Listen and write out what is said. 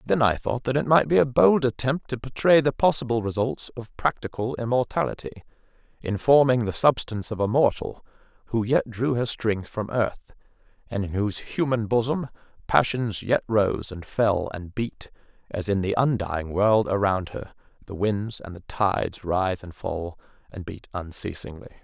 Then I thought that it might be a bold attempt to portray the possible results of practical immortality, in forming the substance of a mortal, who yet drew her strength from earth, and in whose human bosom passions yet rose and fell and beat, as in the undying world around her the winds and the tides rise and fall and beat unceasingly.